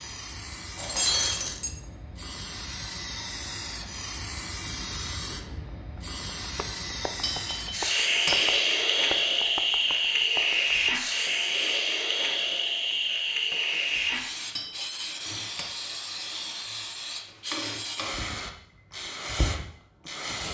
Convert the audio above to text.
(no speech)